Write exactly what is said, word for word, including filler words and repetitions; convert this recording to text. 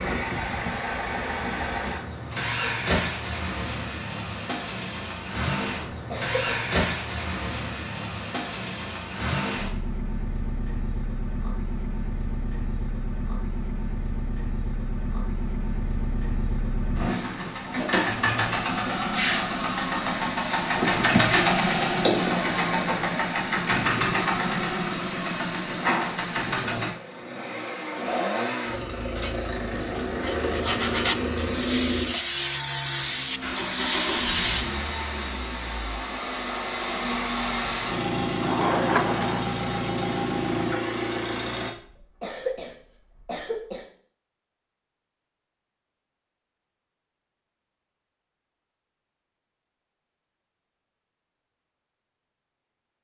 (no speech)